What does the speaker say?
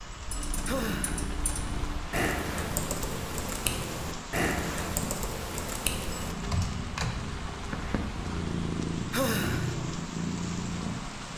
(no speech)